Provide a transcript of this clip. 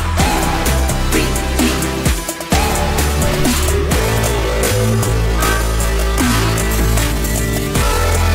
(no speech)